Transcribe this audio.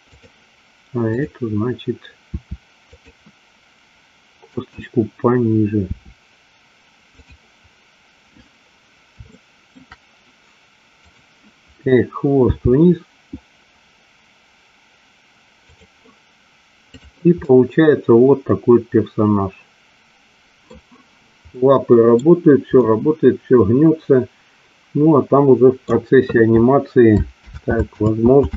А это значит косточку пониже. Эх, хвост вниз. И получается вот такой персонаж. Лапы работают, все гнется. Ну а там уже в процессе анимации, так, возможно,